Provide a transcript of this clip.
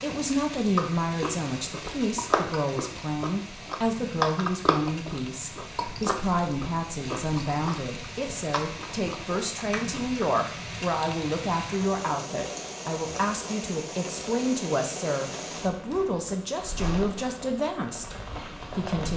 It was not that he admired so much the piece the girl was playing as the girl who was playing the piece. His pride in Patsy was unbounded. If so, take first train to New York, where I will look after your outfit. I will ask you to explain to us, sir, the brutal suggestion you have just advanced. He continued.